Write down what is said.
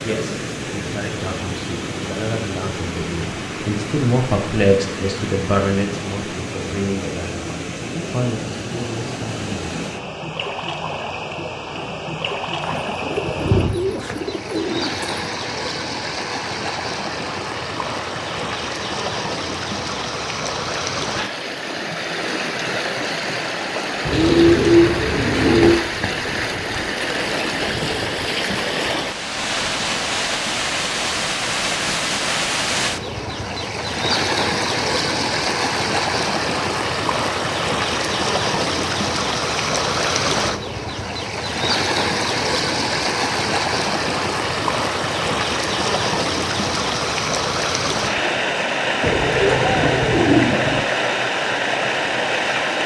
Yes, direct accuracy rather than lack of the it's still more perplexed as to the baronet motive for bringing the dialogue.